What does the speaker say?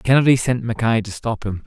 Kennedy sent Mackay to stop him,